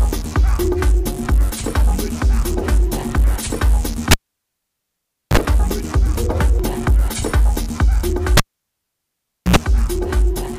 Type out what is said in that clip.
(no speech)